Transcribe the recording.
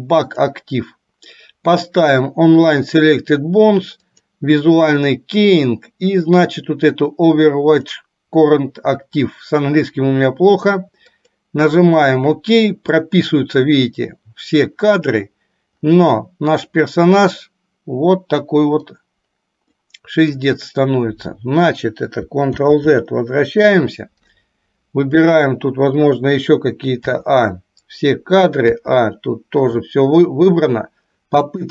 Back Active. Поставим Online Selected Bonds, визуальный keying и значит вот эту Overwatch Current Active. С английским у меня плохо. Нажимаем ОК, прописываются, видите, все кадры, но наш персонаж вот такой вот шиздец становится. Значит, это Ctrl-Z, возвращаемся, выбираем тут, возможно, еще какие-то, все кадры, тут тоже все выбрано. Попытка